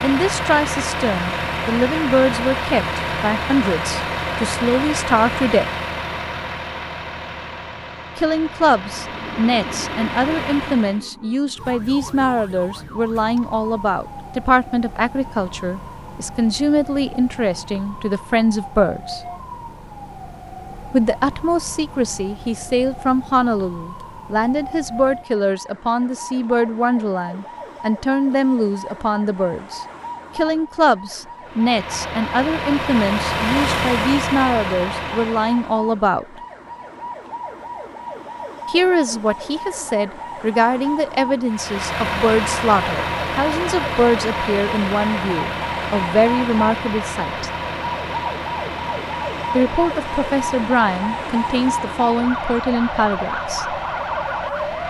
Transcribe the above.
In this tri-cistern, the living birds were kept by hundreds to slowly starve to death. Killing clubs, nets, and other implements used by these marauders were lying all about. Department of Agriculture is consummately interesting to the friends of birds. With the utmost secrecy, he sailed from Honolulu, landed his bird killers upon the seabird wonderland, and turned them loose upon the birds. Killing clubs, nets, and other implements used by these marauders were lying all about. Here is what he has said regarding the evidences of bird slaughter. Thousands of birds appear in one view, a very remarkable sight. The report of Professor Bryan contains the following pertinent paragraphs.